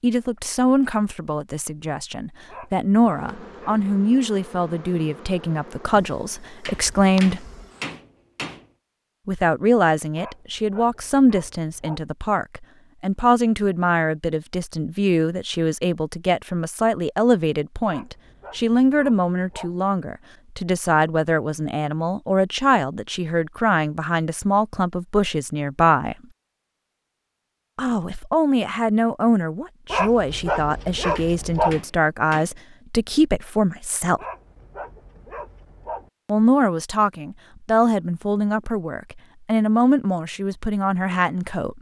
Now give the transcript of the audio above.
Edith looked so uncomfortable at this suggestion that Nora, on whom usually fell the duty of taking up the cudgels, exclaimed. Without realizing it, she had walked some distance into the park, and pausing to admire a bit of distant view that she was able to get from a slightly elevated point, she lingered a moment or two longer to decide whether it was an animal or a child that she heard crying behind a small clump of bushes nearby. Oh, if only it had no owner, what joy, she thought as she gazed into its dark eyes, to keep it for myself. While Nora was talking, Belle had been folding up her work, and in a moment more she was putting on her hat and coat.